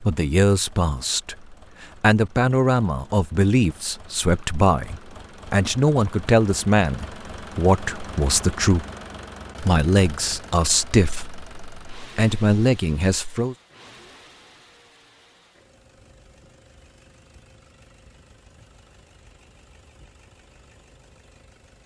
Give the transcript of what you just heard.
But the years passed, and the panorama of beliefs swept by, and no one could tell this man what was the truth. My legs are stiff, and my legging has frozen.